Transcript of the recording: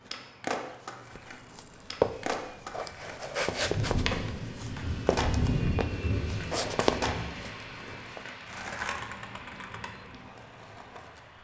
(no speech)